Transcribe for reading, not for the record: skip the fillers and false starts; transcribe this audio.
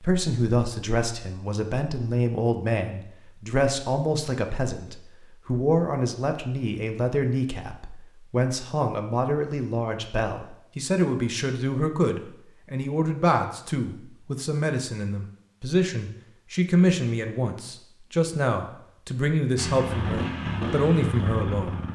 The person who thus addressed him was a bent and lame old man, dressed almost like a peasant, who wore on his left knee a leather kneecap, whence hung a moderately large bell. He said it would be sure to do her good, and he ordered baths, too, with some medicine in them. Physician, she commissioned me at once, just now, to bring you this help from her, but only from her alone.